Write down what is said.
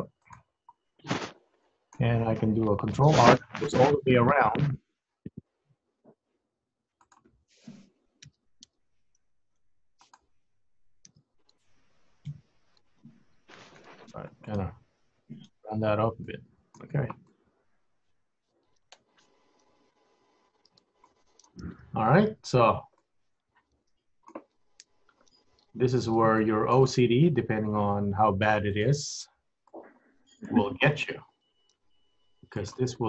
And I can do a Control R, goes all the way around. All right, kind of round that up a bit. Okay. All right, so this is where your OCD, depending on how bad it is, will get you, because this will